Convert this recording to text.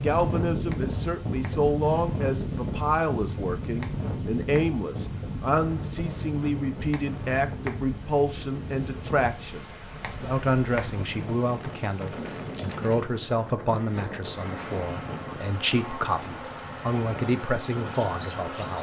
Galvanism is certainly so long as the pile is working, an aimless, unceasingly repeated act of repulsion and attraction. Without undressing, she blew out the candle and curled herself upon the mattress on the floor, and cheap coffee hung like a depressing fog about the house.